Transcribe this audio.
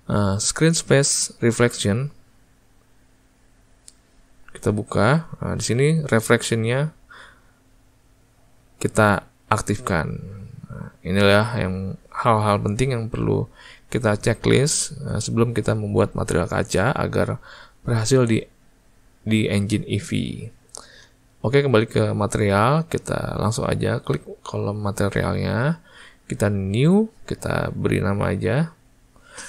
screen space reflection. Kita buka. Nah, di sini reflectionnya kita aktifkan. Nah, inilah yang hal-hal penting yang perlu kita checklist sebelum kita membuat material kaca agar berhasil di engine EV. Oke, kembali ke material, kita langsung aja klik kolom materialnya, kita new, kita beri nama aja